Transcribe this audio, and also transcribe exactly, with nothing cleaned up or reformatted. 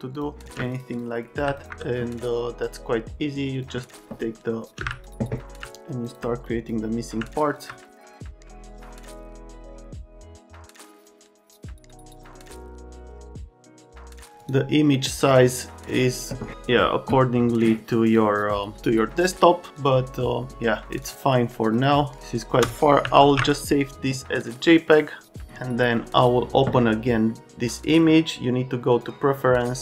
to do anything like that, and uh, that's quite easy. You just take the and you start creating the missing parts. The image size is yeah accordingly to your um, to your desktop, but uh, yeah, it's fine for now. This is quite far. I will just save this as a JPEG, and then I will open again this image. You need to go to preference